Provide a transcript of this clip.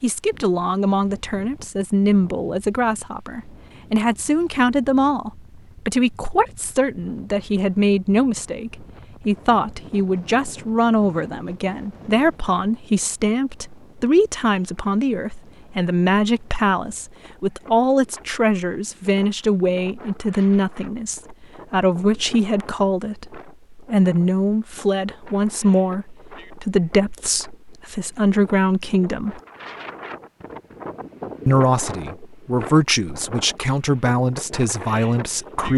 He skipped along among the turnips as nimble as a grasshopper, and had soon counted them all. But to be quite certain that he had made no mistake, he thought he would just run over them again. Thereupon he stamped 3 times upon the earth, and the magic palace, with all its treasures, vanished away into the nothingness out of which he had called it, and the gnome fled once more to the depths of his underground kingdom. Generosity were virtues which counterbalanced his violent